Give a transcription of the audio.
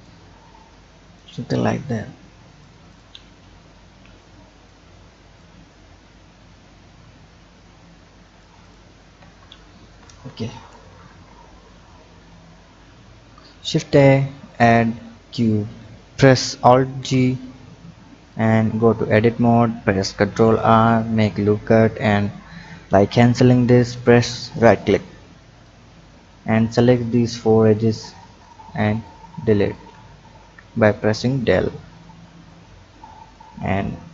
something like that. Okay, Shift A, add cube, press Alt G and go to edit mode, press Ctrl R, make loop cut, and by cancelling this press right click and select these 4 edges and delete by pressing del, and